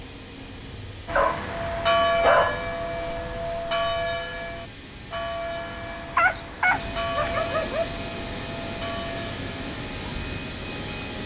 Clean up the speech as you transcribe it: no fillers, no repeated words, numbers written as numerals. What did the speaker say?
(no speech)